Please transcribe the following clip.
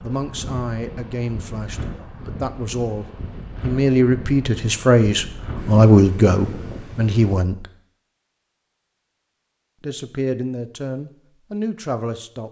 The monk's eye again flashed, but that was all. He merely repeated his phrase, "I will go," and he went. Disappeared in their turn. A new traveller stopped.